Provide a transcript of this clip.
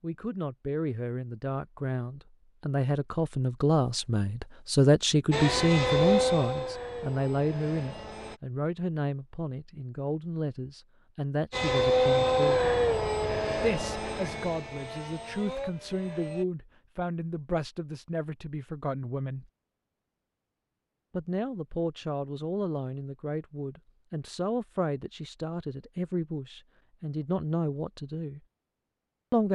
We could not bury her in the dark ground, and they had a coffin of glass made, so that she could be seen from all sides, and they laid her in it, and wrote her name upon it in golden letters, and that she was a king's daughter. This, as God lives, is the truth concerning the wound found in the breast of this never-to-be-forgotten woman. But now the poor child was all alone in the great wood, and so afraid that she started at every bush, and did not know what to do.